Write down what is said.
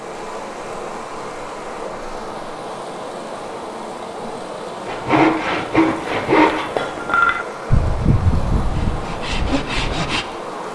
(no speech)